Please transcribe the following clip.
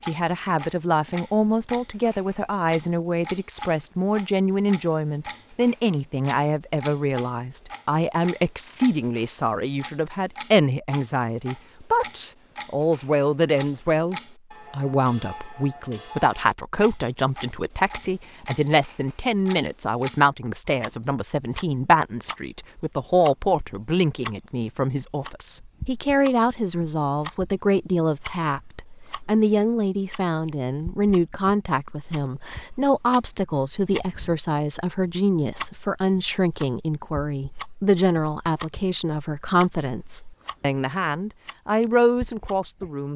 She had a habit of laughing almost altogether with her eyes in a way that expressed more genuine enjoyment than anything I have ever realized. "I am exceedingly sorry you should have had any anxiety, but all's well that ends well," I wound up weakly. Without hat or coat, I jumped into a taxi, and in less than 10 minutes I was mounting the stairs of No. 17 Banton Street, with the hall porter blinking at me from his office. He carried out his resolve with a great deal of tact, and the young lady found in renewed contact with him no obstacle to the exercise of her genius for unshrinking inquiry, the general application of her confidence. Laying the hand, I rose and crossed the room